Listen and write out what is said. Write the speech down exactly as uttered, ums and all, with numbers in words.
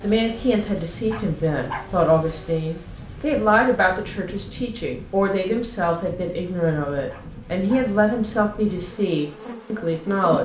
The Manicheans had deceived him then, thought Augustine. They had lied about the Church's teaching, or they themselves had been ignorant of it, and he had let himself be deceived, and acknowledged.